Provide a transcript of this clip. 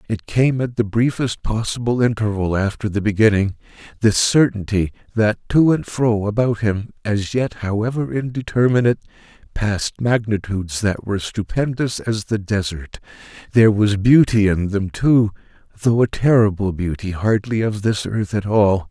It came at the briefest possible interval after the beginning, this certainty that to and fro about him, as yet however indeterminate, past magnitudes that were stupendous as the desert. There was beauty in them, too, though a terrible beauty, hardly of this earth at all.